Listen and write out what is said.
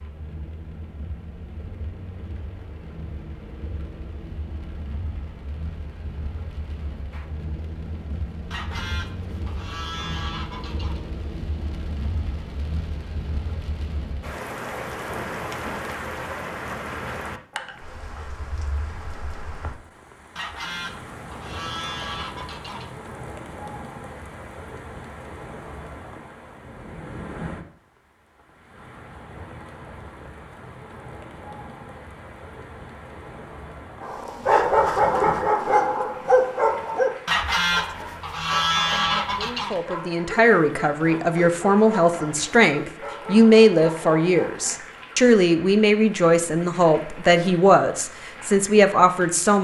Of the entire recovery of your formal health and strength, you may live for years. Surely we may rejoice in the hope that he was, since we have offered so